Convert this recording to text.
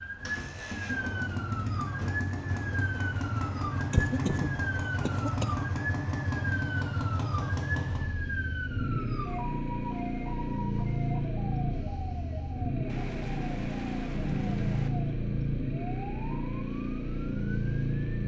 (no speech)